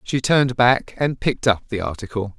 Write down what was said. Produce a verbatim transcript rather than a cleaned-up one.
She turned back and picked up the article.